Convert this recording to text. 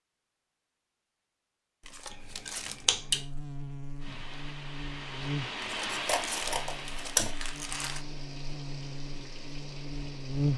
(no speech)